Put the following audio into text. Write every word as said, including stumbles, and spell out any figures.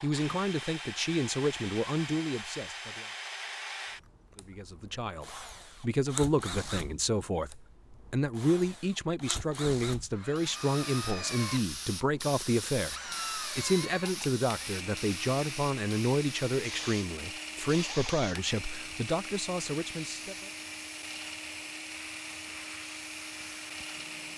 He was inclined to think that she and Sir Richmond were unduly obsessed by the because of the child, because of the look of the thing, and so forth, and that really each might be struggling against a very strong impulse indeed to break off the affair. It seemed evident to the doctor that they jarred upon and annoyed each other extremely. Fringed proprietorship, the doctor saw Sir Richmond step up.